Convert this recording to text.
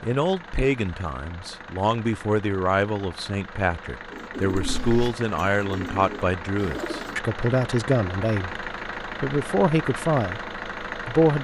In old pagan times, long before the arrival of St. Patrick, there were schools in Ireland taught by Druids. Pulled out his gun and aimed, but before he could fire, the boar had